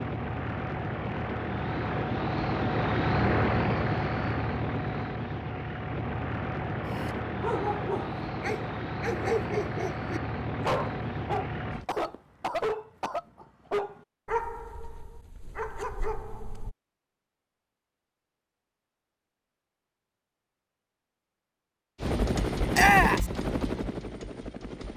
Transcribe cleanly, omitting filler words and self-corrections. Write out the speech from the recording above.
(no speech)